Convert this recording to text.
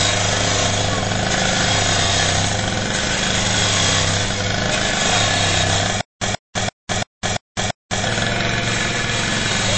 (no speech)